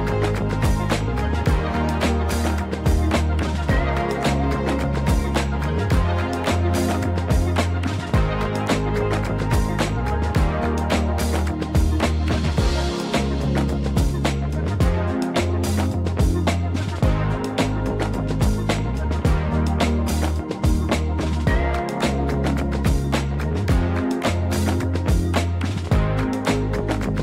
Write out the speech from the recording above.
(no speech)